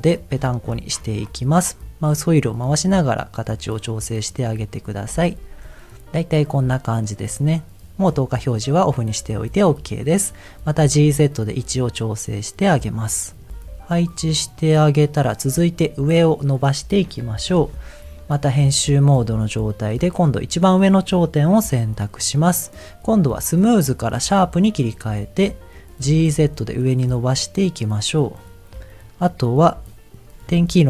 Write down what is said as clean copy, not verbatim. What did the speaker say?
でぺたんこにしていきます。マウスホイールを回しながら形を調整してあげてください。だいたいこんな感じですね。もう透過表示はオフにしておいて OK です。また GZ で位置を調整してあげます。配置してあげたら続いて上を伸ばしていきましょう。また編集モードの状態で今度一番上の頂点を選択します。今度はスムーズからシャープに切り替えて GZ で上に伸ばしていきましょう。あとは点キーの